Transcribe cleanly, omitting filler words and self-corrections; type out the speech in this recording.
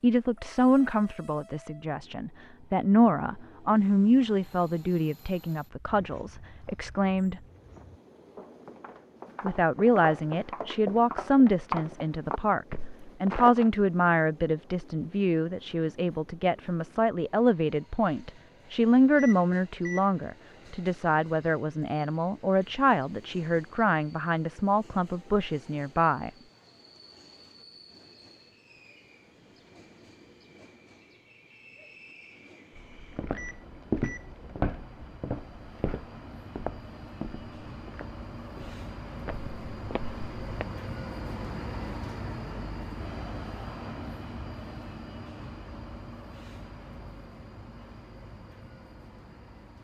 Edith looked so uncomfortable at this suggestion that Nora, on whom usually fell the duty of taking up the cudgels, exclaimed. Without realizing it, she had walked some distance into the park, and pausing to admire a bit of distant view that she was able to get from a slightly elevated point, she lingered a moment or two longer to decide whether it was an animal or a child that she heard crying behind a small clump of bushes nearby.